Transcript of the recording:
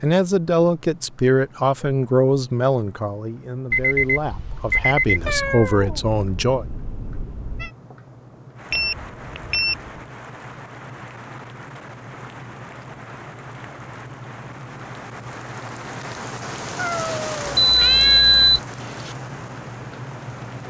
and as a delicate spirit often grows melancholy in the very lap of happiness over its own joy.